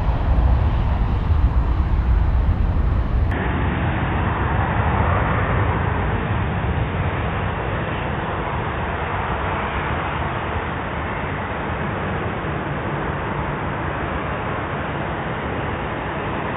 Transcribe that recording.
(no speech)